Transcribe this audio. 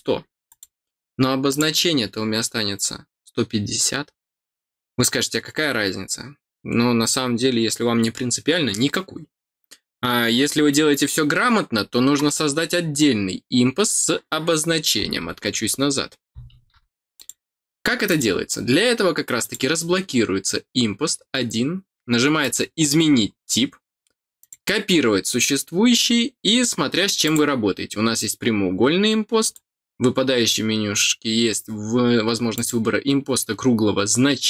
100. Но обозначение-то у меня останется 150. Вы скажете, а какая разница? Но на самом деле, если вам не принципиально, никакой. А если вы делаете все грамотно, то нужно создать отдельный импос с обозначением. Откачусь назад. Как это делается? Для этого как раз-таки разблокируется импост 1, нажимается «Изменить тип», копировать существующий и смотря с чем вы работаете. У нас есть прямоугольный импост, в выпадающем менюшке есть возможность выбора импоста круглого значения.